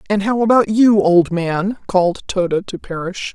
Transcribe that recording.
"And how about you, old man?" called Toda to Parrish.